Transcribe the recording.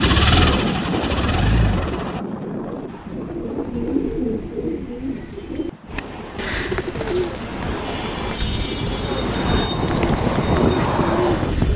(no speech)